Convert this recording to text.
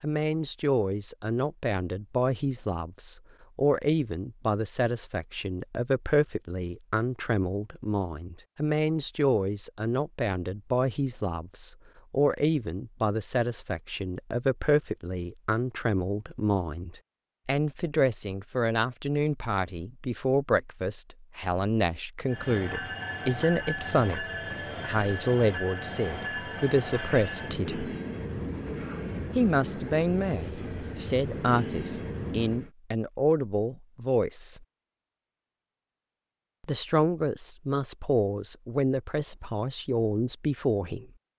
A man's joys are not bounded by his loves, or even by the satisfaction of a perfectly untrammelled mind. A man's joys are not bounded by his loves, or even by the satisfaction of a perfectly untrammelled mind. And for dressing for an afternoon party before breakfast, Helen Nash concluded. "Isn't it funny?" Hazel Edwards said, with a suppressed titter. "He must have been mad," said Artis in an audible voice. The strongest must pause when the precipice yawns before him.